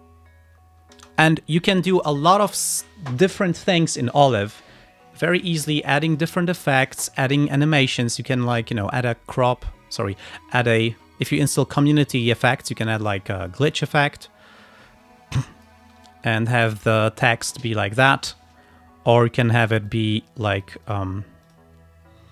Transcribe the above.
And you can do a lot of different things in Olive very easily, adding different effects, adding animations. You can, like, you know, add a crop, sorry, add a, if you install community effects, you can add like a glitch effect and have the text be like that. Or you can have it be like,